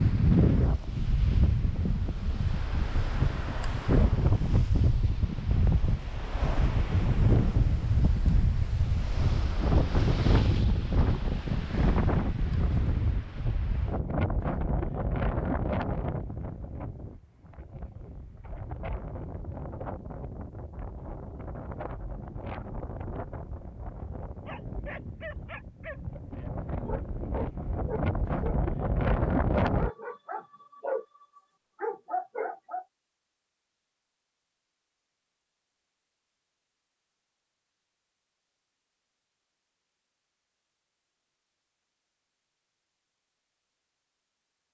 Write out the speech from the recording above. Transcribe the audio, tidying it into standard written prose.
(no speech)